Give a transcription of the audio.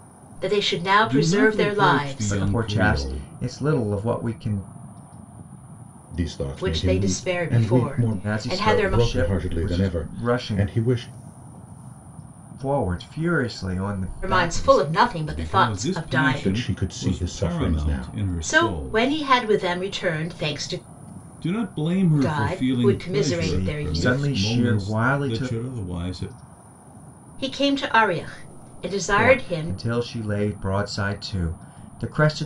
that they should now preserve their lives, but poor chaps, it's little of what we can, which they despaired before, and had their broken-heartedly than ever, rushing, and he wished forward furiously on their minds full of nothing but the thoughts of dying. That she could see his sufferings now. So when he had with them returned, thanks to do not blame her God, for feeling who would commiserate their youth. Suddenly sheer wildly he came to Arioch and desired him until she lay broadside to, the crest